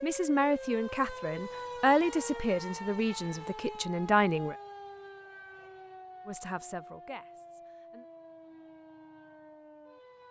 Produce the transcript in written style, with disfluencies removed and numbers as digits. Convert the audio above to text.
Mrs. Merrithew and Catherine early disappeared into the regions of the kitchen and dining room. Was to have several guests.